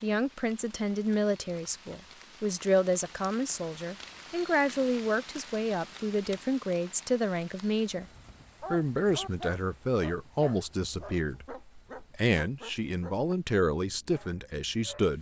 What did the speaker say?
The young prince attended military school, was drilled as a common soldier, and gradually worked his way up through the different grades to the rank of major. Her embarrassment at her failure almost disappeared, and she involuntarily stiffened as she stood.